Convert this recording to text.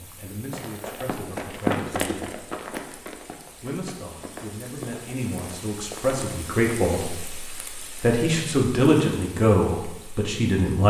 and immensely expressive of the presence. Wemyss thought he had never met anyone so expressively grateful. That he should so diligently go, but she didn't like